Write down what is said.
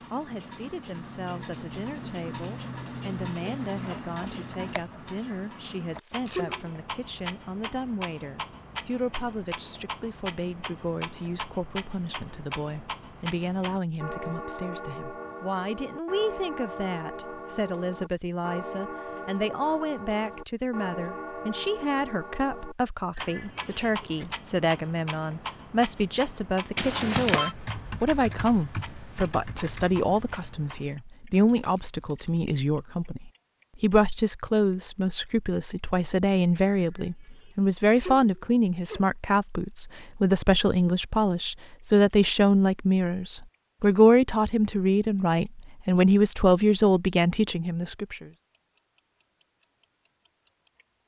All had seated themselves at the dinner table, and Amanda had gone to take out the dinner she had sent up from the kitchen on the dumb waiter. Fyodor Pavlovitch strictly forbade Grigory to use corporal punishment to the boy, and began allowing him to come upstairs to him. "Why didn't we think of that?" said Elizabeth Eliza, and they all went back to their mother, and she had her cup of coffee. "The turkey," said Agamemnon, "must be just above the kitchen door." "What have I come for but to study all the customs here? The only obstacle to me is your company." He brushed his clothes most scrupulously twice a day invariably, and was very fond of cleaning his smart calf boots with a special English polish, so that they shone like mirrors. Grigory taught him to read and write, and when he was 12 years old began teaching him the scriptures.